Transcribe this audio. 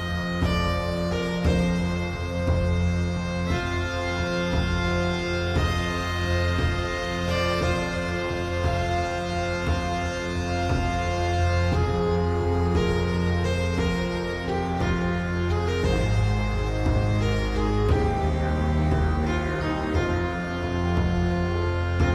(no speech)